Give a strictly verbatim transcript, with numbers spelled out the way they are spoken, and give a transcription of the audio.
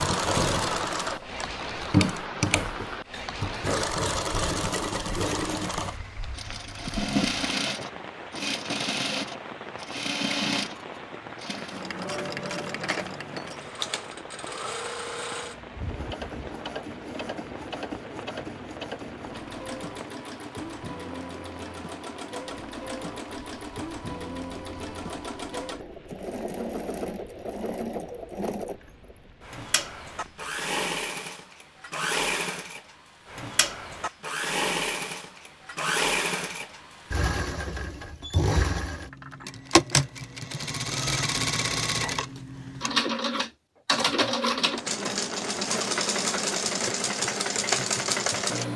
(no speech)